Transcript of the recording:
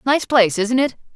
Nice place, isn't it?